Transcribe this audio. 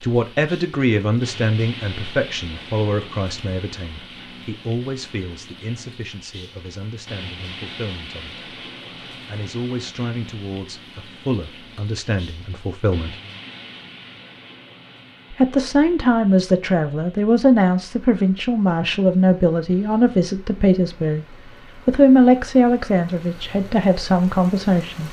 To whatever degree of understanding and perfection the follower of Christ may have attained, he always feels the insufficiency of his understanding and fulfillment of it, and is always striving towards a fuller understanding and fulfillment. At the same time as the traveller, there was announced the provincial marshal of nobility on a visit to Petersburg, with whom Alexey Alexandrovich had to have some conversation.